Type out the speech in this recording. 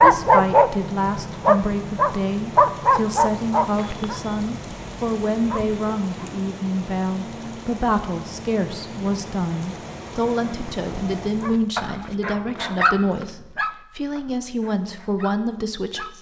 This fight did last from break of day till setting of the sun, For when they rung the evening bell, the battle scarce was done. Toland tiptoed in the dim moonshine in the direction of the noise, feeling as he went for one of the switches.